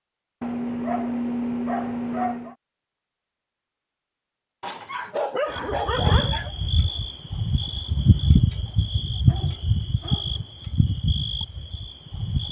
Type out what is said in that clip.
(no speech)